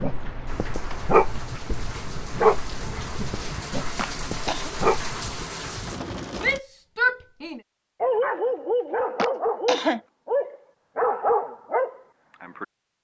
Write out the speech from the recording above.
Penis. I'm pretty